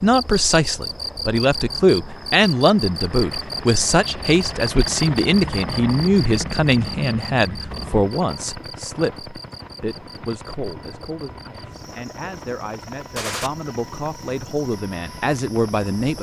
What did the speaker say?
Not precisely, but he left a clue, and London to boot, with such haste as would seem to indicate he knew his cunning hand had, for once, slipped. It was cold as ice, and as their eyes met, that abominable cough laid hold of the man, as it were by the nape